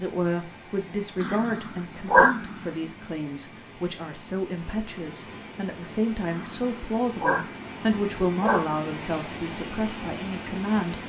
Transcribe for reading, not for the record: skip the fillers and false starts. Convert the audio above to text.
it were, with disregard and contempt for these claims, which are so impetuous, and at the same time so plausible, and which will not allow themselves to be suppressed by any command